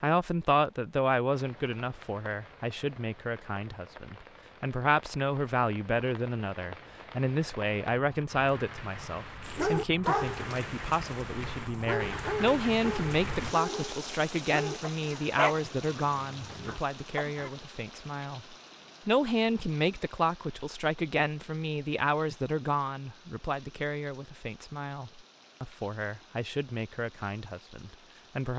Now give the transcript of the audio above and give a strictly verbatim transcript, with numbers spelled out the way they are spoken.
I often thought that though I wasn't good enough for her, I should make her a kind husband, and perhaps know her value better than another, and in this way I reconciled it to myself, and came to think it might be possible that we should be married. "No hand can make the clock which will strike again for me the hours that are gone," replied the carrier with a faint smile. "No hand can make the clock which will strike again for me the hours that are gone," replied the carrier with a faint smile. For her, I should make her a kind husband, and perhaps